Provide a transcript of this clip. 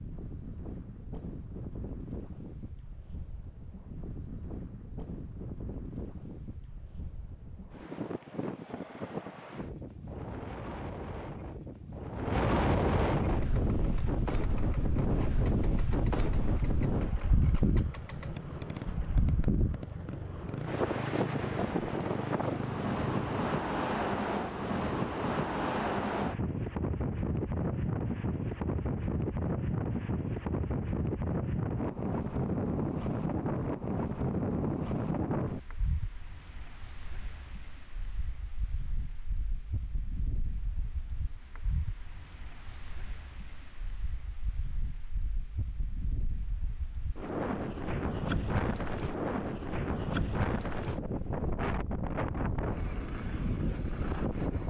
(no speech)